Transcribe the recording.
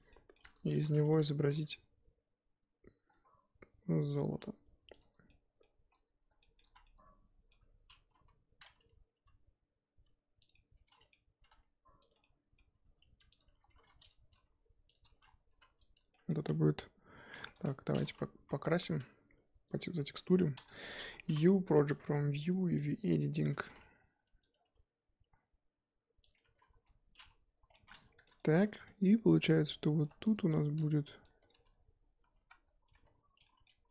и из него изобразить золото. Вот это будет. Так, давайте покрасим, затекстурим. U, Project from View, UV Editing. Так, и получается, что вот тут у нас будет